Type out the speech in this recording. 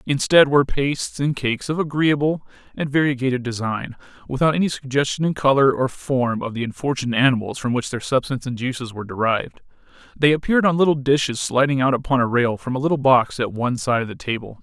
Instead were pastes and cakes of agreeable and variegated design, without any suggestion in color or form of the unfortunate animals from which their substance and juices were derived. They appeared on little dishes sliding out upon a rail from a little box at one side of the table.